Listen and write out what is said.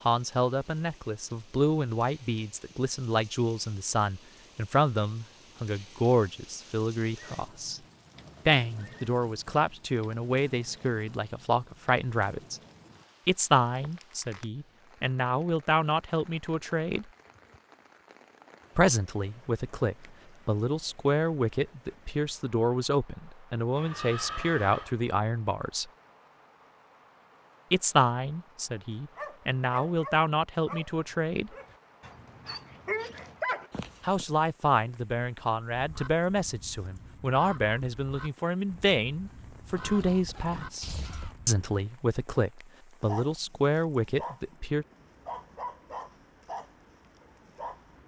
Hans held up a necklace of blue and white beads that glistened like jewels in the sun. In front of them hung a gorgeous filigree cross. Bang! The door was clapped to, and away they scurried like a flock of frightened rabbits. "It's thine," said he, "and now wilt thou not help me to a trade?" Presently, with a click, a little square wicket that pierced the door was opened, and a woman's face peered out through the iron bars. "It's thine," said he, "and now wilt thou not help me to a trade?" "How shall I find the Baron Conrad to bear a message to him, when our Baron has been looking for him in vain for 2 days past?" Presently, with a click, a little square wicket that peered